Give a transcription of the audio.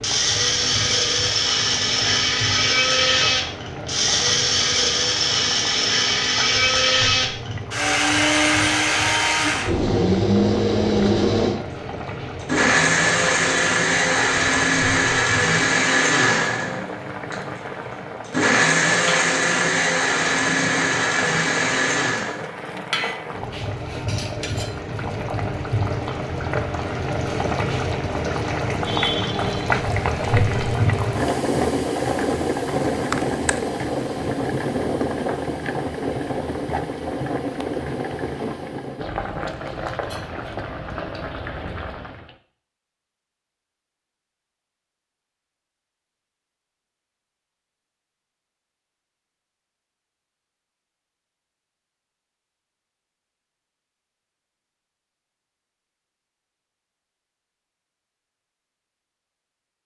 (no speech)